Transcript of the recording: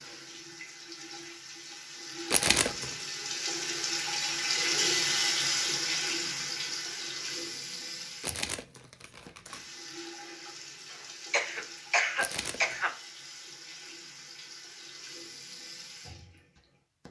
(no speech)